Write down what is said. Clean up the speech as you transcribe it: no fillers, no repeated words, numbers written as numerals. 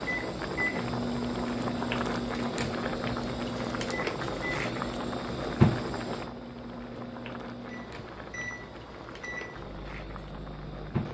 (no speech)